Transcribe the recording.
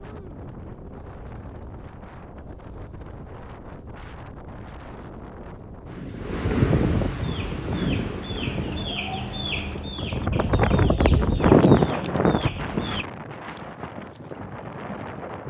(no speech)